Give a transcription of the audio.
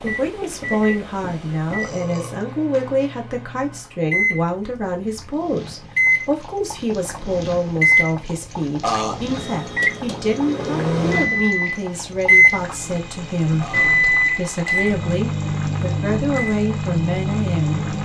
The wind was blowing hard now, and as Uncle Wiggily had the kite string wound around his paws, of course he was pulled almost off his feet. In fact, he didn't hear the mean things Reddy Fox said to him. Disagreeably, but further away from where I am.